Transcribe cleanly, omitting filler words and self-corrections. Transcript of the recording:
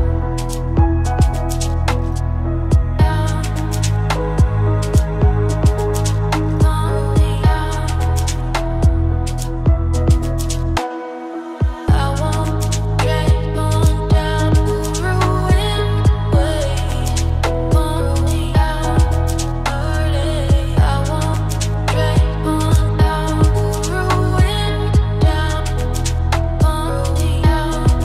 (no speech)